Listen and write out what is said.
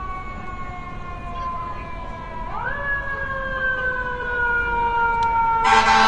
(no speech)